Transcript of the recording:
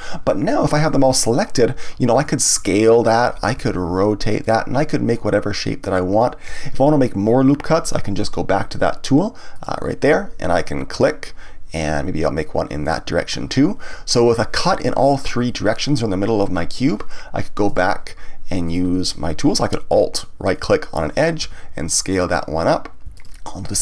But now if I have them all selected, I could scale that, I could rotate that, and I could make whatever shape that I want. If I want to make more loop cuts, I can just go back to that tool right there, and I can click, and maybe I'll make one in that direction too. So with a cut in all 3 directions or in the middle of my cube, I could go back and use my tools. I could Alt right click on an edge and scale that one up. I'll do the